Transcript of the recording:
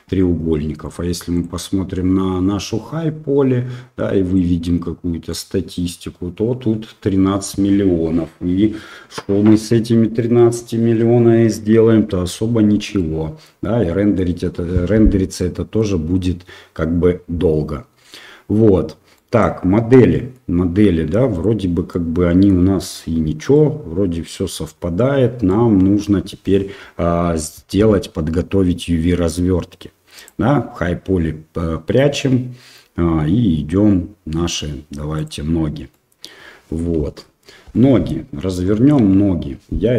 треугольников. А если мы посмотрим на нашу хай-поле, да, и выведем какую-то статистику, то тут 13 миллионов. И что мы с этими 13 миллионами сделаем, то особо ничего. Да, и рендериться это тоже будет как бы долго. Вот. Так, модели, да, вроде бы как бы они у нас и ничего, вроде все совпадает. Нам нужно теперь подготовить UV-развертки. Да, хай-поле прячем и идем наши, давайте, ноги. Вот, ноги, развернем ноги. Я